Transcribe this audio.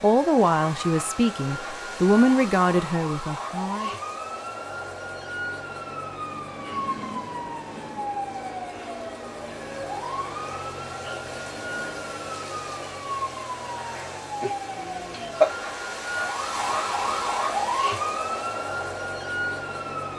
All the while she was speaking, the woman regarded her with a hard...